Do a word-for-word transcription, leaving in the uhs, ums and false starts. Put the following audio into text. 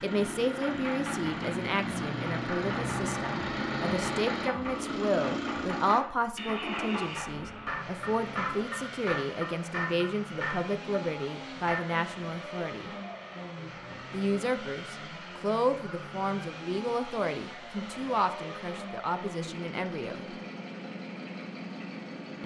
It may safely be received as an axiom in our political system that the state governments will, with all possible contingencies, afford complete security against invasion to the public liberty by the national authority. The usurpers, clothed with the forms of legal authority, can too often crush the opposition in embryo.